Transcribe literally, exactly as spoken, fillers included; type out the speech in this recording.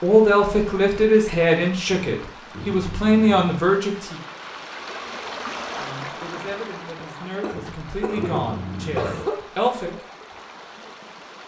Old Elphick lifted his head and shook it. He was plainly on the verge of tears. It was evident that his nerve was completely gone. Till, Elphick!